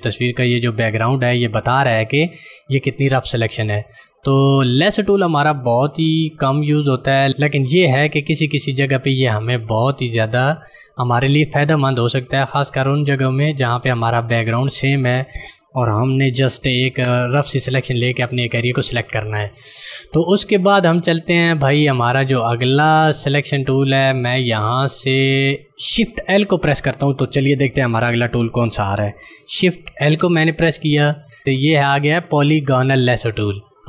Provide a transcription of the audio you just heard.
तस्वीर का ये जो बैकग्राउंड है ये बता रहा है कि ये कितनी रफ सिलेक्शन है। तो लेसर टूल हमारा बहुत ही कम यूज़ होता है, लेकिन ये है कि किसी किसी जगह पे ये हमें बहुत ही ज़्यादा हमारे लिए फ़ायदेमंद हो सकता है, ख़ासकर उन जगहों में जहाँ पे हमारा बैकग्राउंड सेम है और हमने जस्ट एक रफ सी सिलेक्शन लेके अपने एक एरिया को सिलेक्ट करना है। तो उसके बाद हम चलते हैं भाई हमारा जो अगला सिलेक्शन टूल है, मैं यहाँ से शिफ्ट एल को प्रेस करता हूँ। तो चलिए देखते हैं हमारा अगला टूल कौन सा आ रहा है। शिफ्ट एल को मैंने प्रेस किया तो ये आ गया है पॉलीगॉनल लेसर टूल।